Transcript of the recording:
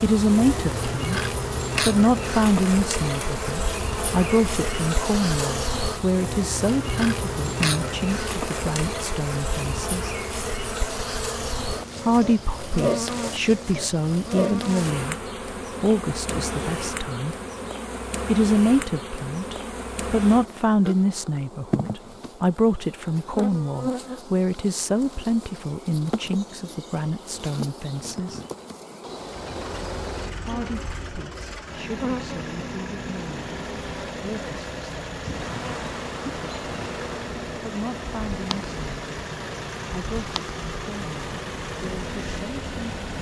It is a native plant, but not found in this neighbourhood. I brought it from Cornwall, where it is so plentiful in the chink of the granite stone faces. Hardy poppies should be sown even earlier. August is the best time. It is a native plant, but not found in this neighbourhood. I brought it from Cornwall, where it is so plentiful in the chinks of the granite stone fences. Hardy poppies should be sown even earlier. August is the best time, but not found in this neighbourhood. I brought it from Cornwall, where it is so plentiful